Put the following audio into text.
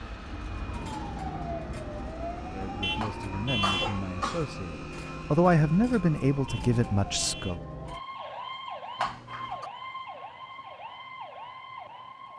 With most of the men with whom I associate, although I have never been able to give it much scope.